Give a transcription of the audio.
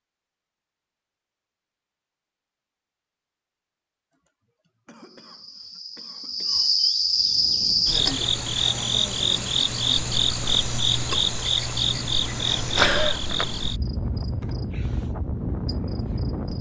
(no speech)